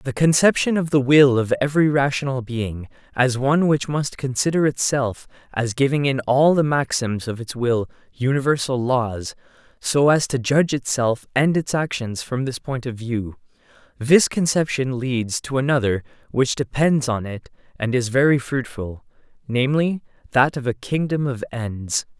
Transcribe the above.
The conception of the will of every rational being as one which must consider itself as giving in all the maxims of its will universal laws, so as to judge itself and its actions from this point of view. This conception leads to another which depends on it and is very fruitful, namely, that of a kingdom of ends.